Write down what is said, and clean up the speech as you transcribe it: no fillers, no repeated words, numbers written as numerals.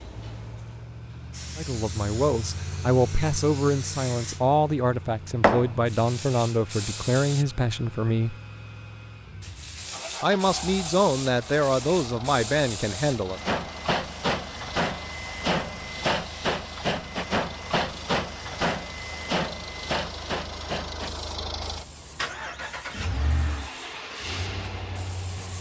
Recital of my woes, I will pass over in silence all the artifacts employed by Don Fernando for declaring his passion for me. I must needs own that there are those of my band can handle it.